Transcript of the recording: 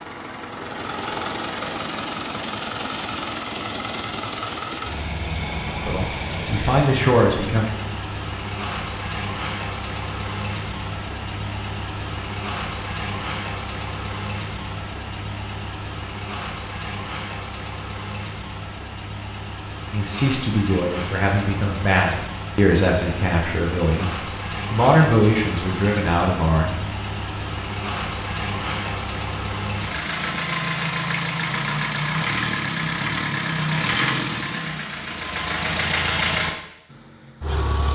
We find the shore as we come. Ceased to be boiling for having become fat years after the capture of Ilium. Modern Boeotians were driven out of Arne.